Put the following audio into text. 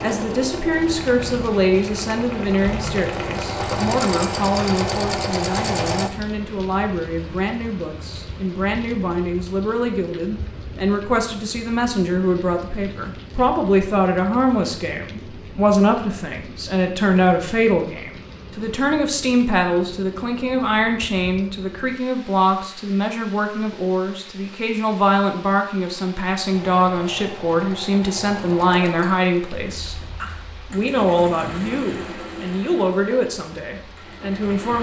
As the disappearing skirts of the ladies ascended the veneering staircase, Mortimer, following them forth to the dining room, had turned into a library of brand new books, in brand new bindings liberally gilded, and requested to see the messenger who had brought the paper. Probably thought it a harmless game, wasn't up to things, and it turned out a fatal game. To the turning of steam paddles, to the clinking of iron chain, to the creaking of blocks, to the measured working of oars, to the occasional violent barking of some passing dog on shipboard who seemed to scent them lying in their hiding place. We know all about you, and you'll overdo it someday. And to inform